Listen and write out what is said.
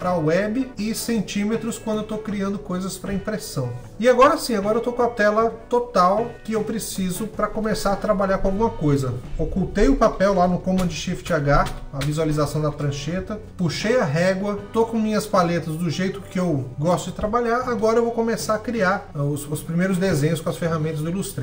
para web e centímetros quando eu estou criando coisas para impressão. E agora sim, agora eu estou com a tela total que eu preciso para começar a trabalhar com alguma coisa. Ocultei o papel lá no Command Shift H, a visualização da prancheta, puxei a régua, estou com minhas paletas do jeito que eu gosto de trabalhar. Agora eu vou começar a criar os primeiros desenhos com as ferramentas do Illustrator.